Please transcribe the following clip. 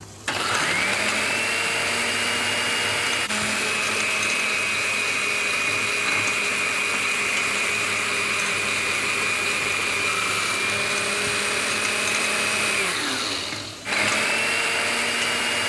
(no speech)